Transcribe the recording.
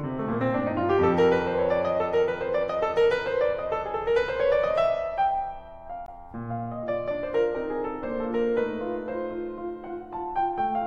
(no speech)